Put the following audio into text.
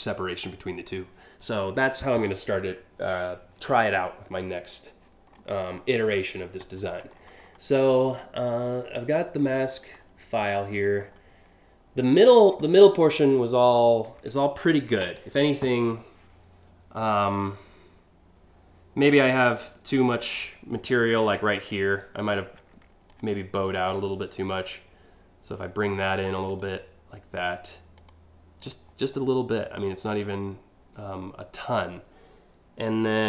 separation between the two. So that's how I'm going to start it, try it out with my next iteration of this design. So I've got the mask file here. The middle portion is all pretty good. If anything, maybe I have too much material, like right here. I might have maybe bowed out a little bit too much. So if I bring that in a little bit like that, just a little bit. I mean, it's not even a ton. And then